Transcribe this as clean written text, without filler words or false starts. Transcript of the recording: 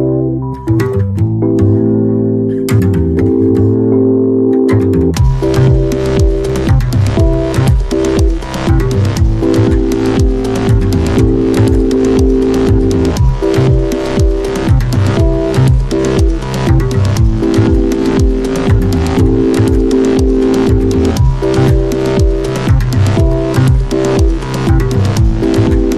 (no speech)